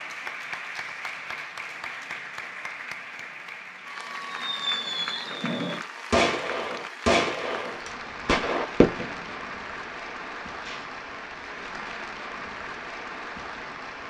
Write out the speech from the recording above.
(no speech)